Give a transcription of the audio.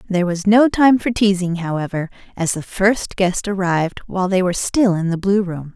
There was no time for teasing, however, as the first guest arrived while they were still in the Blue Room.